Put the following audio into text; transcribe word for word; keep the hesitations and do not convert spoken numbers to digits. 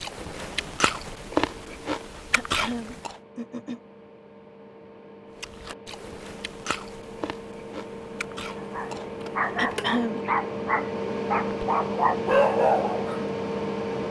(no speech)